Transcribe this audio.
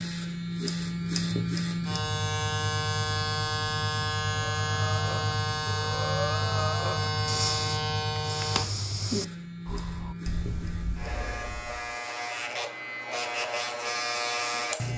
(no speech)